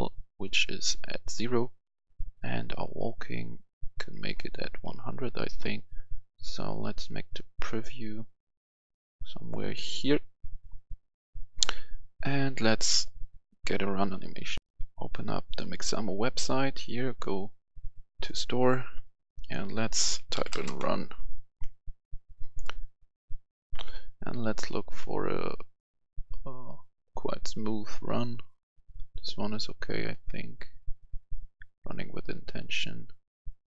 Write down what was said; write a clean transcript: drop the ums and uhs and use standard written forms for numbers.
which is at 0, and our walking can make it at 100, I think. So let's make the preview somewhere here, and let's get a run animation. Open up the Mixamo website here, go to store, and let's type in run, and let's look for a quite smooth run. This one is okay, I think. Running with intention.